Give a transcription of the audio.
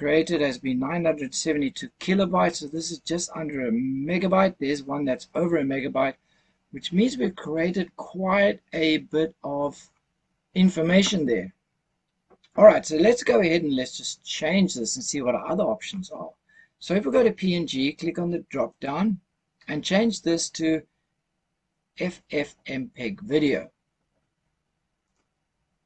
created has been 972 kilobytes, so this is just under a megabyte. There's one that's over a megabyte, which means we've created quite a bit of information there. Alright, so let's go ahead and let's just change this and see what our other options are. So if we go to PNG, click on the drop down and change this to FFmpeg video.